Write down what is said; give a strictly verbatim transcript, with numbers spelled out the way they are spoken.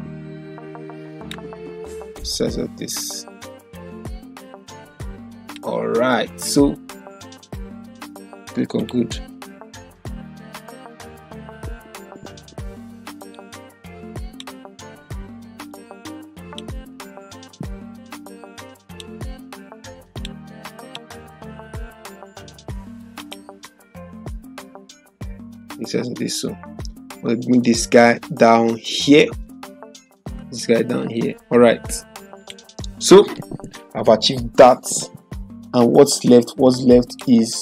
size of this. All right, so click on good. Size of this, so we'll bring this guy down here, this guy down here. All right, so I've achieved that, and what's left what's left is